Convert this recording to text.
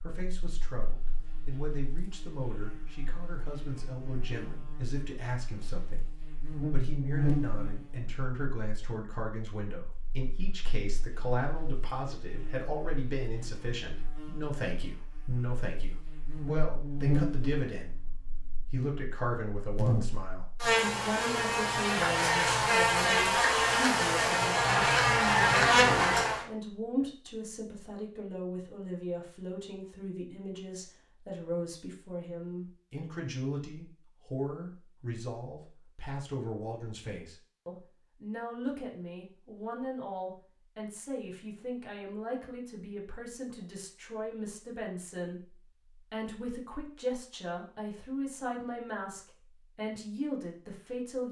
Her face was troubled, and when they reached the motor, she caught her husband's elbow gently, as if to ask him something. But he merely nodded and turned her glance toward Cargan's window. In each case, the collateral deposited had already been insufficient. No thank you. No thank you. Well, they cut the dividend. He looked at Cargan with a wan smile. And warmed to a sympathetic glow with Olivia floating through the images that rose before him. Incredulity, horror, resolve passed over Waldron's face. Now look at me, one and all, and say if you think I am likely to be a person to destroy Mr. Benson. And with a quick gesture, I threw aside my mask and yielded the fatal